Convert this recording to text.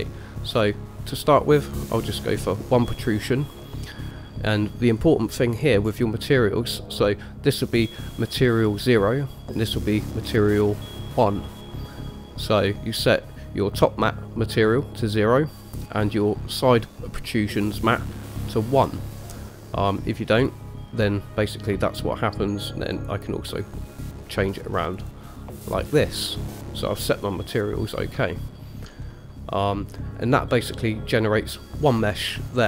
So to start with, I'll just go for one protrusion. And the important thing here with your materials, so this will be material 0 and this will be material 1. So you set your top mat material to 0 and your side protrusions mat to 1. If you don't, then basically that's what happens, and then I can also change it around like this. So I've set my materials okay. And that basically generates one mesh there.